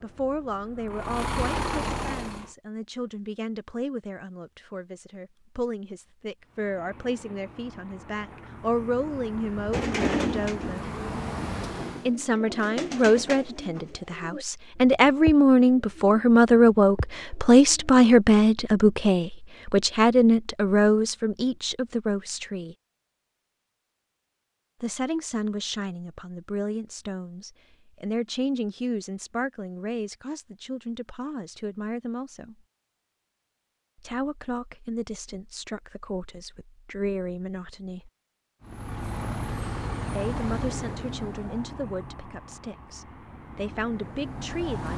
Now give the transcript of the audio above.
Before long, they were all quite close friends, and the children began to play with their unlooked-for visitor, pulling his thick fur, or placing their feet on his back, or rolling him over and over. In summertime, Rose Red attended to the house, and every morning before her mother awoke, placed by her bed a bouquet, which had in it a rose from each of the rose trees. The setting sun was shining upon the brilliant stones, and their changing hues and sparkling rays caused the children to pause to admire them also. Tower clock in the distance struck the quarters with dreary monotony. The mother sent her children into the wood to pick up sticks. They found a big tree lying